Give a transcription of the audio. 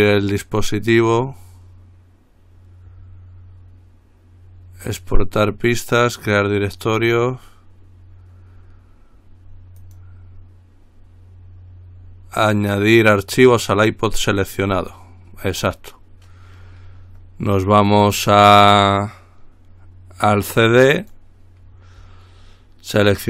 el dispositivo, exportar pistas, crear directorio, añadir archivos al iPod seleccionado. Exacto. Nos vamos al CD, seleccionamos